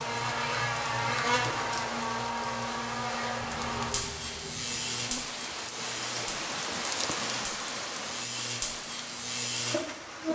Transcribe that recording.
(no speech)